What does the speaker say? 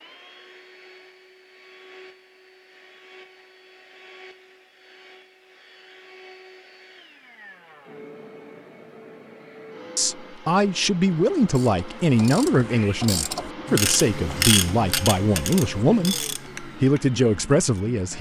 I should be willing to like any number of Englishmen for the sake of being liked by one Englishwoman. He looked at Joe expressively as